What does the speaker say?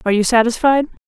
Are you satisfied?